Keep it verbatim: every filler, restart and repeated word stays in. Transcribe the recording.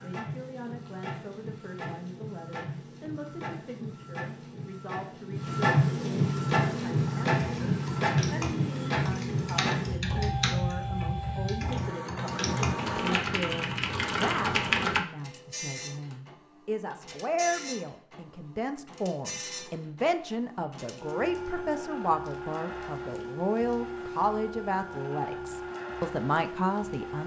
Juliana glanced over the first line of the letter, then looked at the signature, resolved to read through it again some time afterwards, and in the meantime deposited in her drawer a most old visiting card. "Look here, that," announced the Shaggy Man, "is a square meal in condensed form, invention of the great Professor Wogglebug of the Royal College of Athletics, that might cause the